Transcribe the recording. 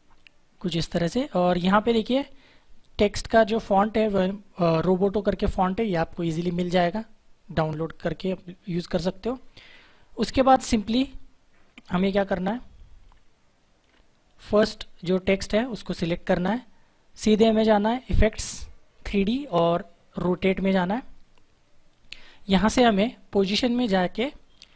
कुछ इस तरह से। और यहाँ पे देखिए टेक्स्ट का जो फॉन्ट है वह रोबोटो करके फॉन्ट है, ये आपको इजीली मिल जाएगा, डाउनलोड करके यूज़ कर सकते हो। उसके बाद सिंपली हमें क्या करना है, फर्स्ट जो टेक्स्ट है उसको सिलेक्ट करना है, सीधे में जाना है इफेक्ट्स 3D और रोटेट में जाना है। यहाँ से हमें पोजीशन में जाके